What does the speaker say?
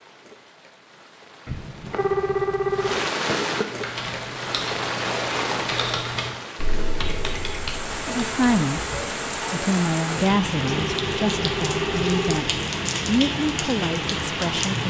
It was silent until my audacity justified the event. Mutely polite expression